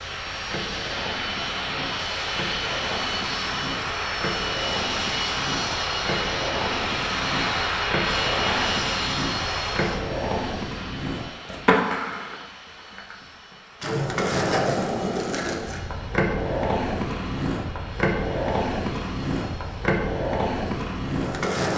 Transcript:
(no speech)